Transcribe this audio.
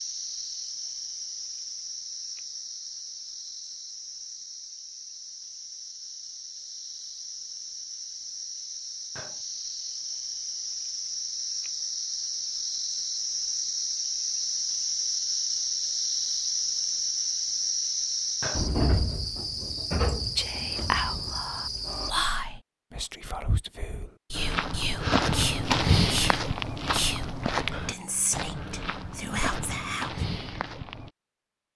Mystery follows the fool. You and sneaked throughout the house.